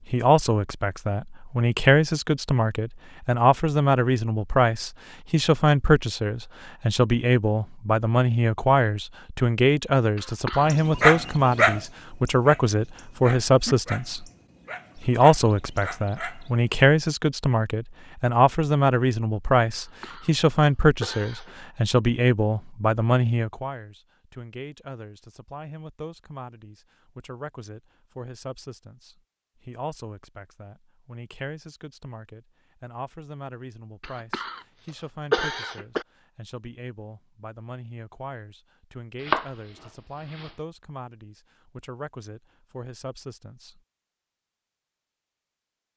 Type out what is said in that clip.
He also expects that, when he carries his goods to market and offers them at a reasonable price, he shall find purchasers, and shall be able, by the money he acquires, to engage others to supply him with those commodities which are requisite for his subsistence. He also expects that, when he carries his goods to market and offers them at a reasonable price, he shall find purchasers, and shall be able, by the money he acquires, to engage others to supply him with those commodities which are requisite for his subsistence. He also expects that, when he carries his goods to market and offers them at a reasonable price, he shall find purchasers, and shall be able, by the money he acquires, to engage others to supply him with those commodities which are requisite for his subsistence.